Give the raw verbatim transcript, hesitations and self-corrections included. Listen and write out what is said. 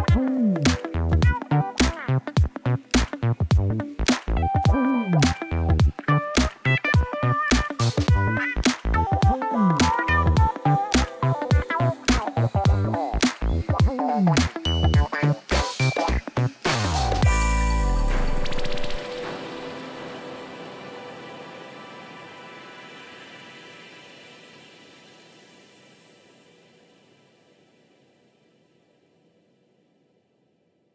(no speech)